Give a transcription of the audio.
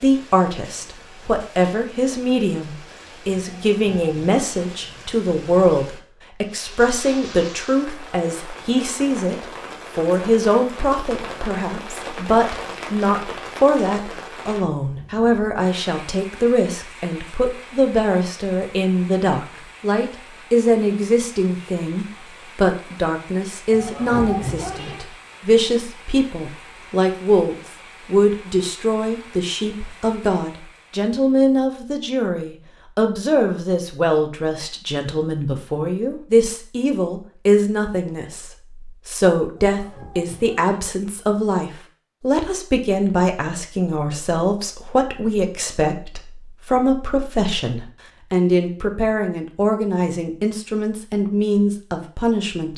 The artist, whatever his medium, is giving a message to the world, expressing the truth as he sees it, for his own profit perhaps, but not for that alone. However, I shall take the risk and put the barrister in the dock. Light is an existing thing, but darkness is non-existent. Vicious people, like wolves, would destroy the sheep of God. Gentlemen of the jury, observe this well-dressed gentleman before you. This evil is nothingness, so death is the absence of life. Let us begin by asking ourselves what we expect from a profession, and in preparing and organizing instruments and means of punishment,